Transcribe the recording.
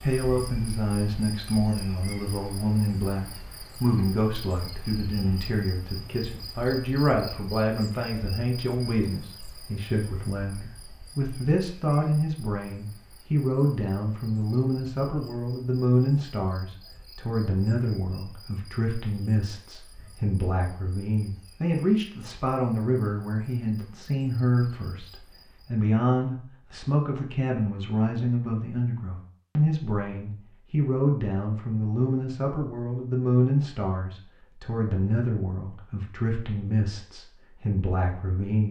Hale opened his eyes next morning on the little old woman in black, moving ghost-like through the dim interior to the kitchen. "I heard you right for blabbing things that ain't your business," he shook with laughter. With this thought in his brain, he rode down from the luminous upper world of the moon and stars toward the nether world of drifting mists in Black Ravine. They had reached the spot on the river where he had seen her first, and beyond, the smoke of the cabin was rising above the undergrowth. In his brain, he rode down from the luminous upper world of the moon and stars toward the nether world of drifting mists in Black Ravine.